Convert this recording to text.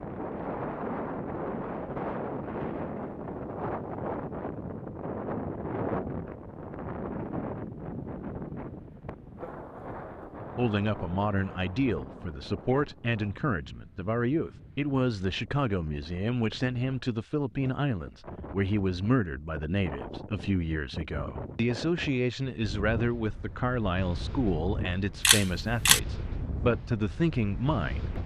Holding up a modern ideal for the support and encouragement of our youth. It was the Chicago Museum which sent him to the Philippine Islands, where he was murdered by the natives a few years ago. The association is rather with the Carlisle School and its famous athletes, but to the thinking mind,